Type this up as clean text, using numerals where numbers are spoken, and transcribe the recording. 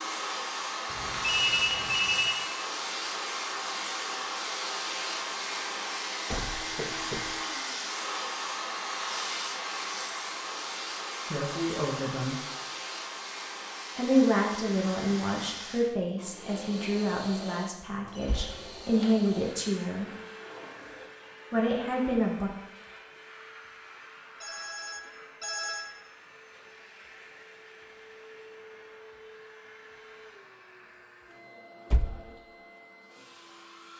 Carefully over them. Henry laughed a little and watched her face as he drew out his last package and handed it to her. But it had been a bunch.